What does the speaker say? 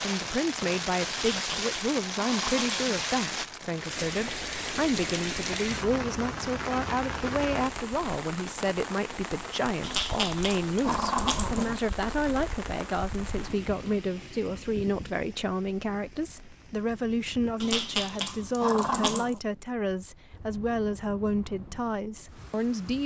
From the prints made by its big split hooves, I'm pretty sure of that," Frank asserted. "I'm beginning to believe Will was not so far out of the way after all when he said it might be the giant Balmain moose." "For the matter of that, I like the Beargarden since we got rid of 2 or 3 not very charming characters. The revolution of nature had dissolved her lighter terrors as well as her wonted ties."